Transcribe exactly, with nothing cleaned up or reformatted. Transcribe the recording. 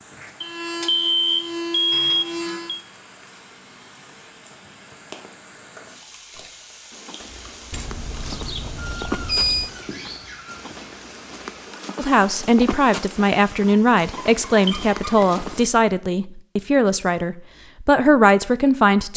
House and deprived of my afternoon ride, exclaimed Capitola, decidedly a fearless rider, but her rides were confined